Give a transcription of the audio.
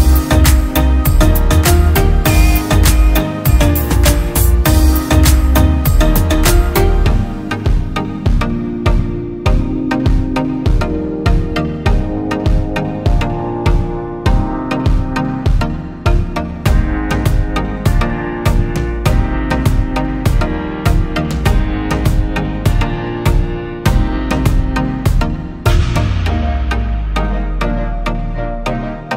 (no speech)